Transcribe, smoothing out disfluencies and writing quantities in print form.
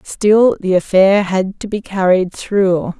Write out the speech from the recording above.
Still, the affair had to be carried through.